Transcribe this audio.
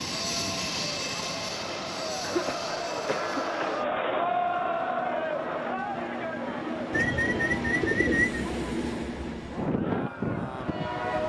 (no speech)